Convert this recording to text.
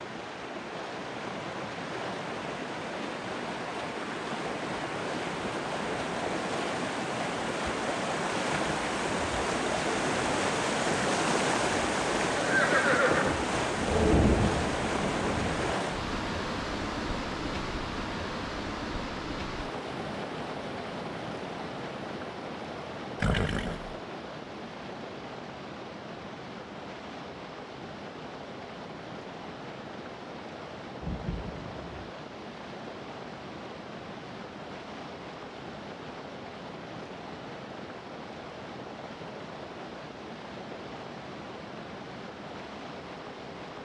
(no speech)